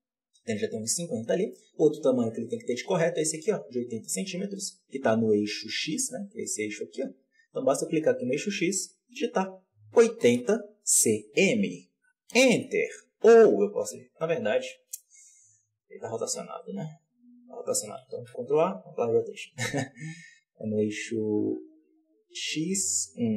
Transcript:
Então, já tem uns 50 ali. Outro tamanho que ele tem que ter de correto é esse aqui, ó, de 80 centímetros, que está no eixo X, né? Que é esse eixo aqui, ó. Então, basta eu clicar aqui no eixo X e digitar 80 cm. Enter. Ou eu posso, na verdade, ele está rotacionado, né? Está rotacionado. Então, Ctrl A, Apply Rotation. É no eixo X1.